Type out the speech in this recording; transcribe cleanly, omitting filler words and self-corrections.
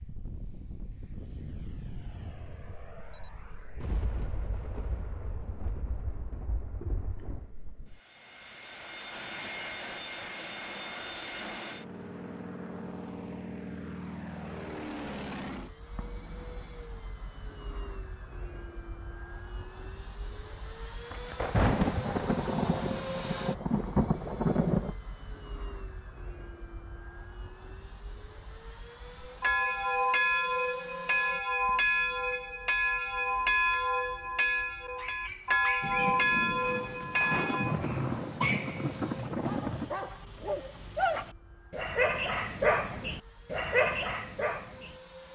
(no speech)